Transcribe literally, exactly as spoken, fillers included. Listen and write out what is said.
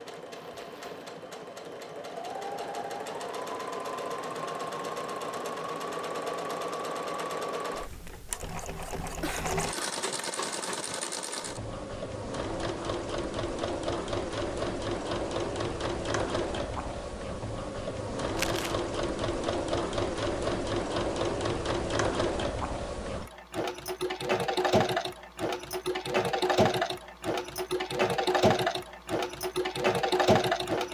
(no speech)